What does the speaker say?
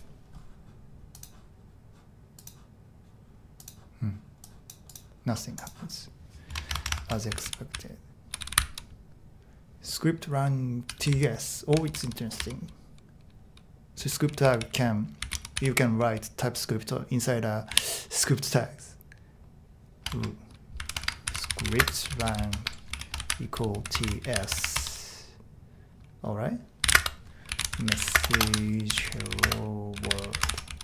Nothing happens as expected. Script run TS. Oh, it's interesting. So script tag you can write TypeScript inside a script tags. Ooh. Script run equal TS. All right. Message hello world.